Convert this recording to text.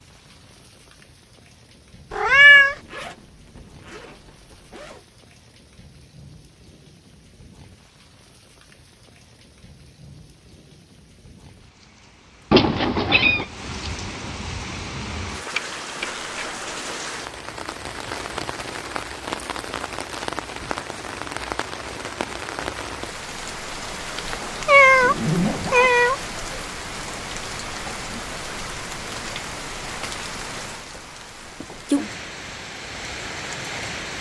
(no speech)